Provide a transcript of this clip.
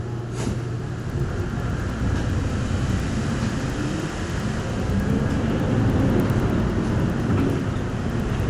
(no speech)